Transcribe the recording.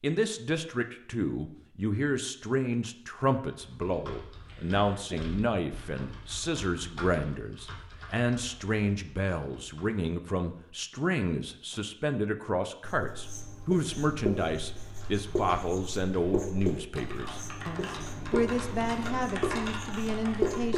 In this district, too, you hear strange trumpets blow, announcing knife and scissors grinders, and strange bells ringing from strings suspended across carts, whose merchandise is bottles and old newspapers. Where this bad habit seems to be an invitation